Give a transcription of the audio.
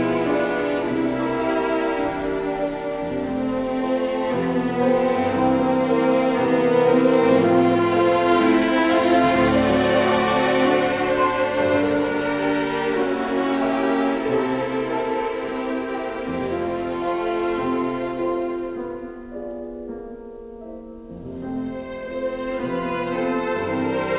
(no speech)